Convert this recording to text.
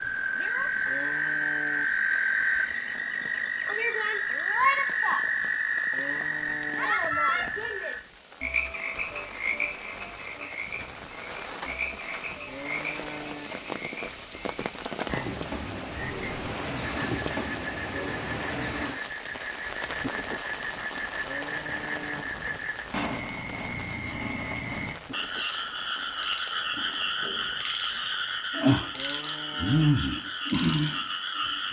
Oh, here's one. Right up the top. Oh my goodness.